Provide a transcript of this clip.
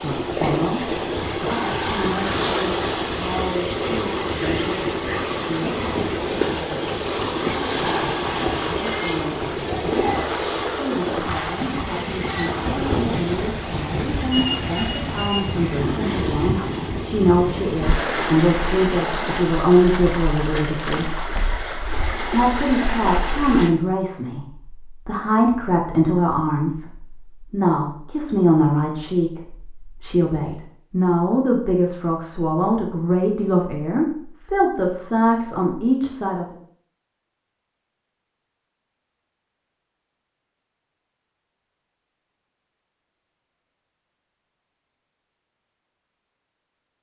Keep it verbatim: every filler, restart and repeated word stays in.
She knows she is, and would think it if you will only give her a little liberty. My pretty pet, come and embrace me." The hind crept into her arms. "Now kiss me on the right cheek." She obeyed. Now the biggest frog swallowed a great deal of air, filled the sacs on each side of it,